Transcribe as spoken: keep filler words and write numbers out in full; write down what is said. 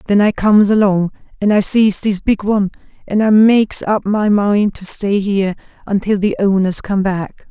Then I comes along and I sees this big one, and I makes up my mind to stay here until the owners come back.